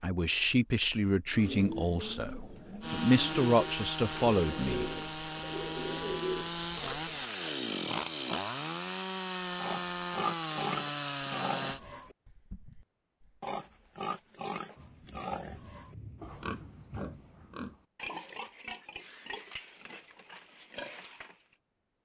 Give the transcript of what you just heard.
I was sheepishly retreating also, but Mr. Rochester followed me.